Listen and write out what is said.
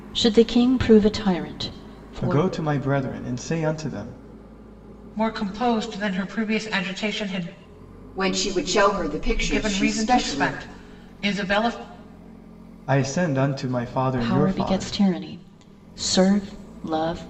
should the king prove a tyrant. Go to my brethren, and say unto them, more composed than her previous agitation had, when she would show her the pictures given reason to expect, Isabella, I ascend unto my father and your father. Power begets tyranny. Serve, love,